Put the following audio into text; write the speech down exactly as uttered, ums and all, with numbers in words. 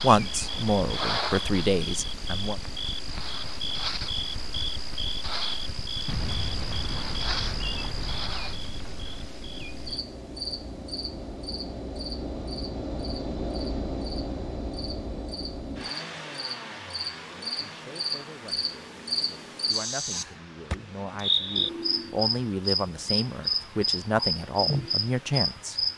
once, moreover, for three days, and one. You are nothing to me, really, nor I to you. Only we live on the same earth, which is nothing at all, a mere chance.